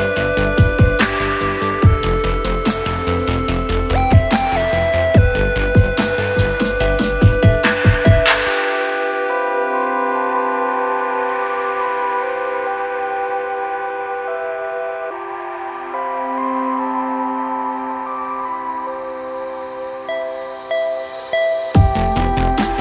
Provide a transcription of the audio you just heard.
(no speech)